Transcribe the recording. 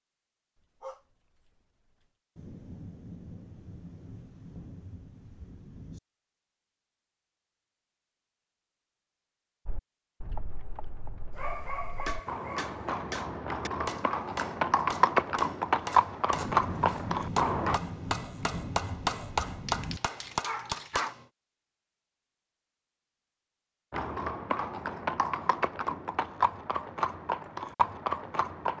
(no speech)